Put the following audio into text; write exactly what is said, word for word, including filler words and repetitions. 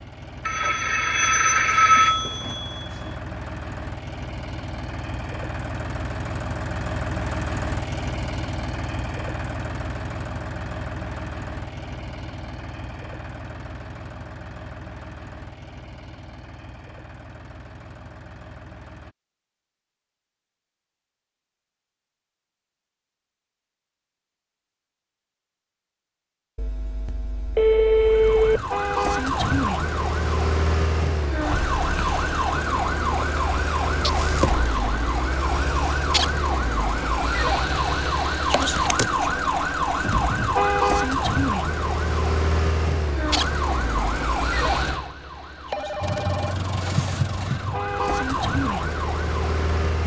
(no speech)